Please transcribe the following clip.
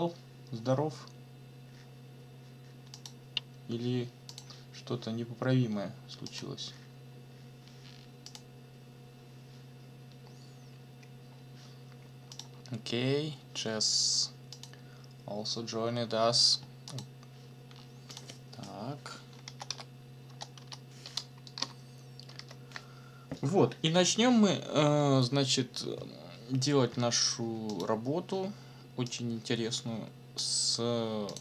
здоров? Или что-то непоправимое случилось? Okay, Jess also joined us. Так. Вот, и начнем мы, значит, делать нашу работу очень интересную с